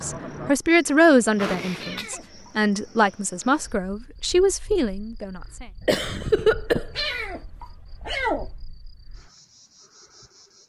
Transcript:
Her spirits rose under their influence, and, like Mrs. Musgrove, she was feeling, though not saying.